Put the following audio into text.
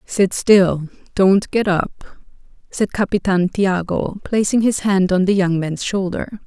"Sit still, don't get up," said Capitan Tiago, placing his hand on the young man's shoulder.